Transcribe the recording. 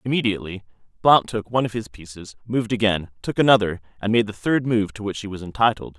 Immediately, Blount took one of his pieces, moved again, took another, and made the third move to which he was entitled.